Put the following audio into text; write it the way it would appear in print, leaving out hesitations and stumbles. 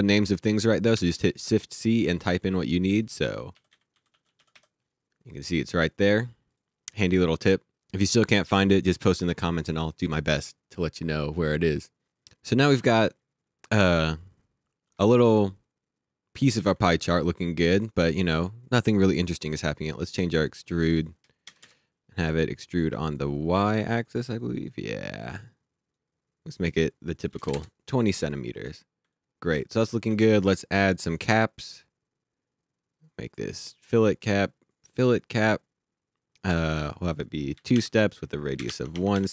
names of things right though, so just hit Shift C and type in what you need. So you can see it's right there. Handy little tip. If you still can't find it, just post in the comments and I'll do my best to let you know where it is. So now we've got a little piece of our pie chart looking good, but you know, nothing really interesting is happening yet. Let's change our extrude and have it extrude on the Y axis, I believe. Yeah. Let's make it the typical 20 centimeters. Great. So that's looking good. Let's add some caps. Make this fillet cap. We'll have it be 2 steps with a radius of 1